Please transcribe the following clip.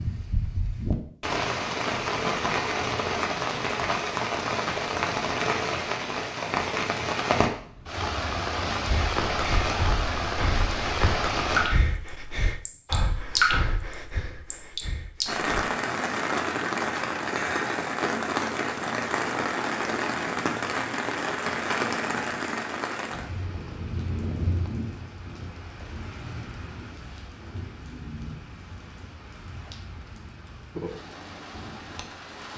(no speech)